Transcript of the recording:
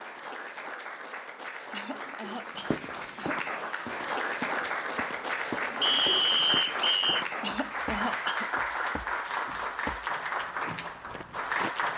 (no speech)